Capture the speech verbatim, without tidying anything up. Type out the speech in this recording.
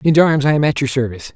In Darms, I am at your service.